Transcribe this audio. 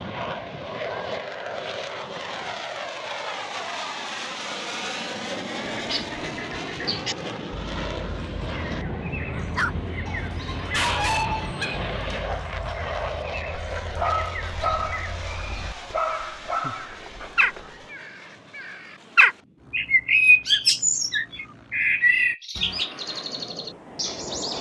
(no speech)